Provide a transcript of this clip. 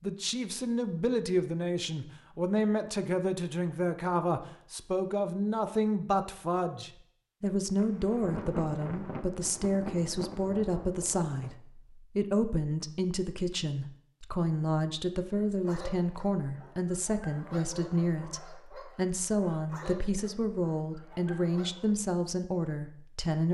The chiefs and nobility of the nation, when they met together to drink their kava, spoke of nothing but fudge. There was no door at the bottom, but the staircase was boarded up at the side. It opened into the kitchen. Coin lodged at the further left-hand corner, and the second rested near it. And so on, the pieces were rolled and arranged themselves in order, 10 in a